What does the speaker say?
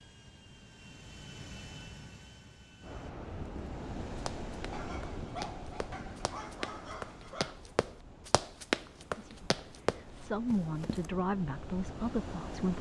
Someone to drive back those other parts when